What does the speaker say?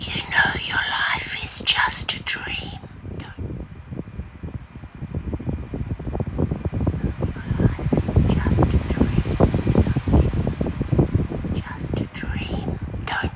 You know your life is just a dream.